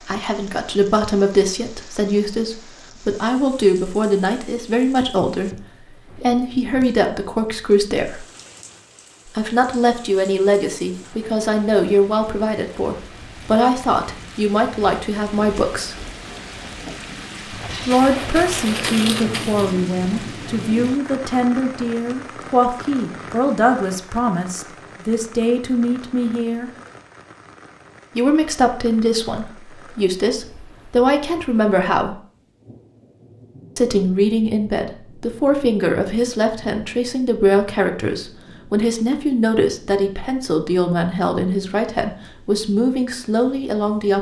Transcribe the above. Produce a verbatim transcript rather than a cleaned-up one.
"I haven't got to the bottom of this yet," said Eustace, "but I will do before the night is very much older," and he hurried up the corkscrew stair. "I've not left you any legacy, because I know you're well provided for, but I thought you might like to have my books." "Lord Percy to the quarry went, to view the tender deer," quoth he. "Earl Douglas promised this day to meet me here." "You were mixed up in this one, Eustace, though I can't remember how." Sitting reading in bed, the forefinger of his left hand tracing the braille characters, when his nephew noticed that a pencil the old man held in his right hand was moving slowly along the